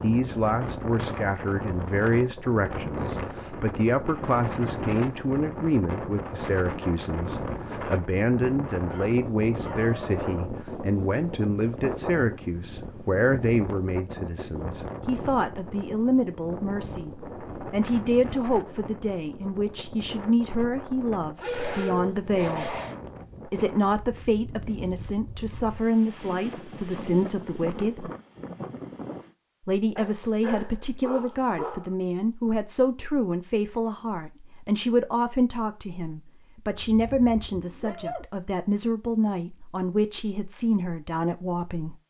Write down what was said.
These last were scattered in various directions, but the upper classes came to an agreement with the Syracusans, abandoned and laid waste their city, and went and lived at Syracuse, where they were made citizens. He thought of the illimitable Mercy, and he dared to hope for the day in which he should meet her he loved beyond the veil. Is it not the fate of the innocent to suffer in this life for the sins of the wicked? Lady Eversleigh had a particular regard for the man who had so true and faithful a heart, and she would often talk to him, but she never mentioned the subject of that miserable night on which he had seen her down at Wapping.